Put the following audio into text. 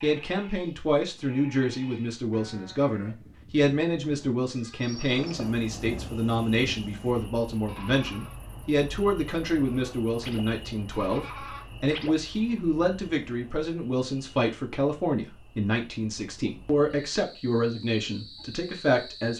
He had campaigned twice through New Jersey with Mr. Wilson as governor. He had managed Mr. Wilson's campaigns in many states for the nomination before the Baltimore Convention. He had toured the country with Mr. Wilson in 1912, and it was he who led to victory President Wilson's fight for California in 1916, or accept your resignation to take effect as